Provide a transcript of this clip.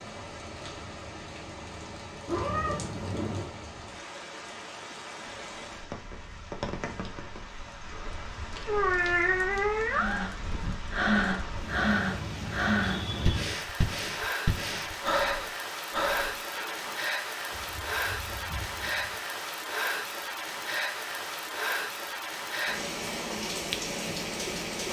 (no speech)